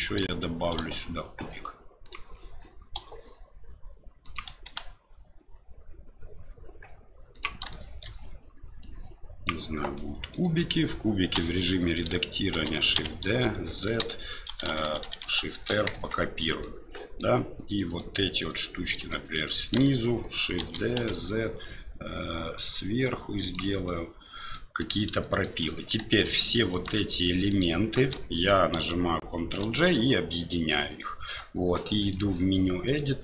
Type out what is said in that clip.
Еще я добавлю сюда кубик. Не знаю, будут кубики. В кубике в режиме редактирования Shift-D, Z, Shift-R покопирую. Да? И вот эти вот штучки, например, снизу, Shift-D, Z, сверху сделаю какие-то пропилы. Теперь все вот эти элементы я нажимаю Ctrl-J и объединяю их. Вот, и иду в меню Edit.